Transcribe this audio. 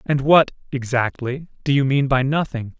And what, exactly, do you mean by nothing?